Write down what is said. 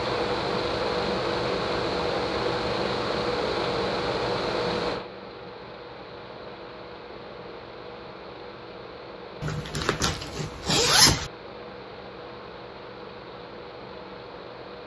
(no speech)